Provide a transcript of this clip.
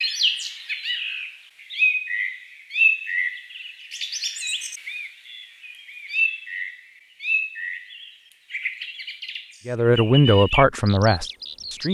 Together at a window apart from the rest.